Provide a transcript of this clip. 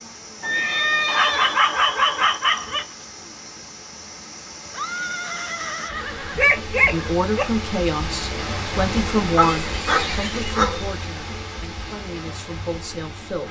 In order from chaos, plenty from want, comfort from forgery, and cleanliness from wholesale filth.